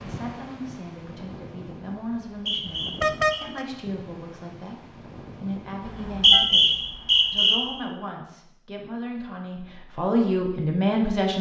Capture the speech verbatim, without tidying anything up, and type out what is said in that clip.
sat down on the sand and pretended to read the memoirs of a missionary. He likes cheerful books like that, and an avid evangelist. I shall go home at once, get Mother and Connie, follow you, and demand possession